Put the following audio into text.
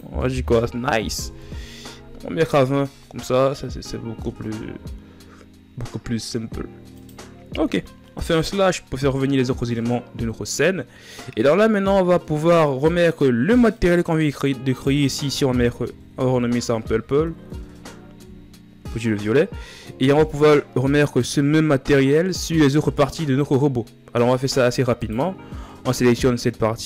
On va dire quoi, nice. On met qu'avant, comme ça c'est beaucoup plus simple. Ok, on fait un slash pour faire revenir les autres éléments de notre scène. Et dans là maintenant on va pouvoir remettre le matériel qu'on veut créer ici. On va renommer ça en purple, petit le violet. Et on va pouvoir remettre ce même matériel sur les autres parties de notre robot. Alors on va faire ça assez rapidement. On sélectionne cette partie.